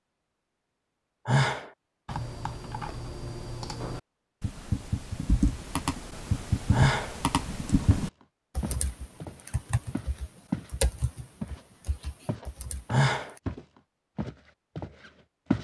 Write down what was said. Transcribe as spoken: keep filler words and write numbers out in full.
(no speech)